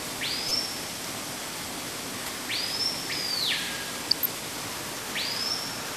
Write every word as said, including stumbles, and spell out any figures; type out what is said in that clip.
(no speech)